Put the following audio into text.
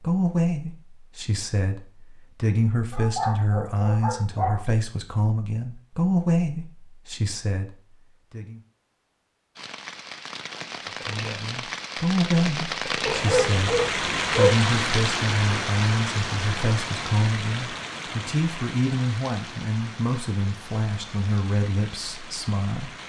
"Go away," she said, digging her fist into her eyes until her face was calm again. "Go away," she said, digging. "Go away," she said, digging her fist into her eyes until her face was calm again. Her teeth were even and white, and most of them flashed when her red lips smiled.